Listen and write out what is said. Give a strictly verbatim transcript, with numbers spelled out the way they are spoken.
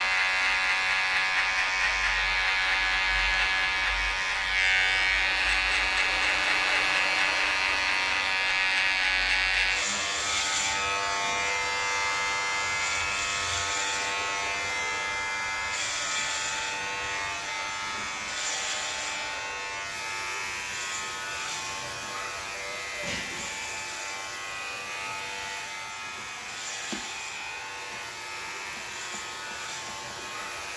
(no speech)